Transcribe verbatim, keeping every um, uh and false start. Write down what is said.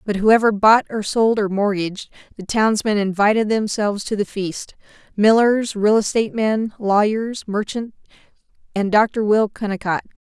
But whoever bought or sold or mortgaged, the townsmen invited themselves to the feast. Millers, real estate men, lawyers, merchants, and Doctor Will Kennicott.